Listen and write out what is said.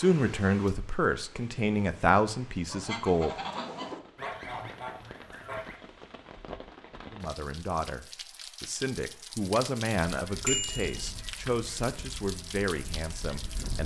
soon returned with a purse containing 1,000 pieces of gold. Mother and daughter. The syndic, who was a man of a good taste, chose such as were very handsome, and